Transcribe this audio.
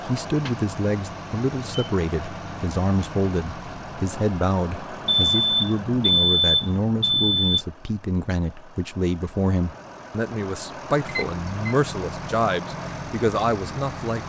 He stood with his legs a little separated, his arms folded, his head bowed, as if he were brooding over that enormous wilderness of peat and granite which lay before him. Met me with spiteful and merciless gibes because I was not like